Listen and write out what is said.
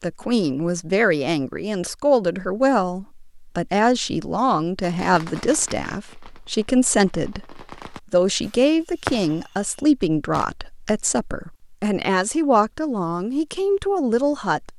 The queen was very angry and scolded her well, but as she longed to have the distaff, she consented, though she gave the king a sleeping draught at supper. And as he walked along, he came to a little hut